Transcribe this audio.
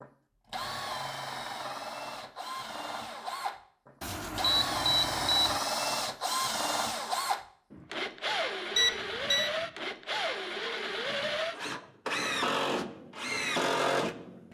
(no speech)